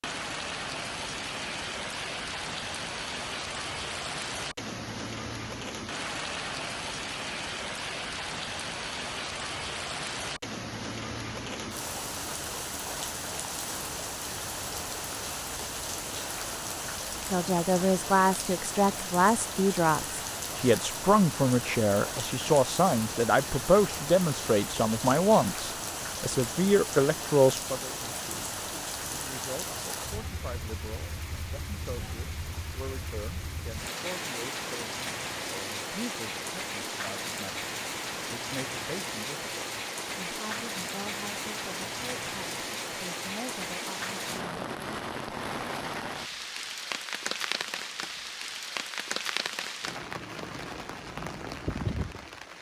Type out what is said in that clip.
Phil dragged over his glass to extract the last few drops. She had sprung from her chair as she saw signs that I proposed to demonstrate some of my wants. A severe electoral struggle ensued. The result was 45 Liberals, 7 Socialists were returned against 48 Conservatives. People protected about this matter, which made the facing difficult. The habit and all houses of the third house is notable of the